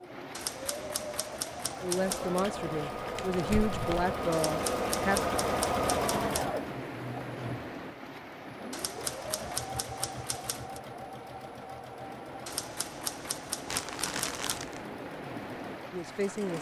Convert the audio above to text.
Less demonstrative. It was a huge black He was facing the